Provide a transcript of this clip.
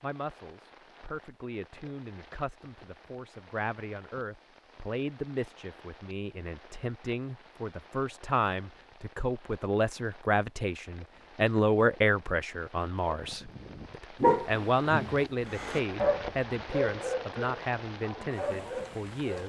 My muscles, perfectly attuned and accustomed to the force of gravity on Earth, played the mischief with me in attempting, for the first time, to cope with the lesser gravitation and lower air pressure on Mars. And while not greatly decayed, had the appearance of not having been tenanted for years,